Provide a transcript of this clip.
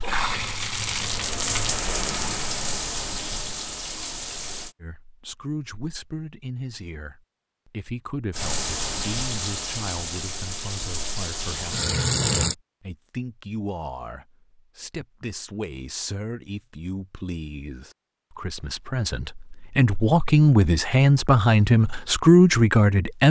Scrooge whispered in his ear. If he could have helped it, he and his child would have been farther apart, perhaps. I think you are. Step this way, sir, if you please. Christmas present. And walking with his hands behind him, Scrooge regarded